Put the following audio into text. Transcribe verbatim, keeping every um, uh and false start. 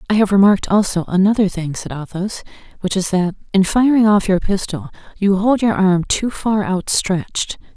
I have remarked also another thing, said Athos, which is that, in firing off your pistol, you hold your arm too far outstretched.